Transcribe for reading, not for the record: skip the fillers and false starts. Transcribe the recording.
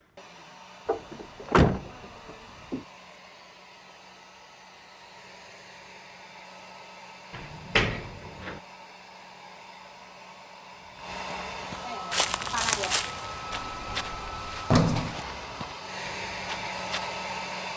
Kepala dia.